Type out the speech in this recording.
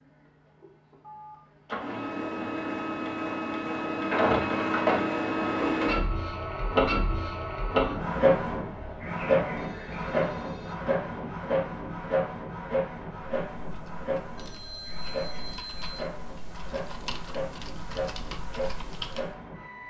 (no speech)